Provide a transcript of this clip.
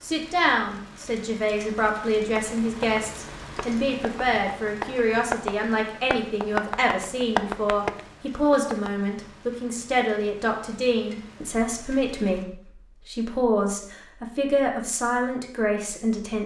"Sit down," said Gervaise abruptly, addressing his guest, "and be prepared for a curiosity unlike anything you have ever seen before." He paused a moment, looking steadily at Dr. Dean. "Princess, permit me." She paused, a figure of silent grace and attention.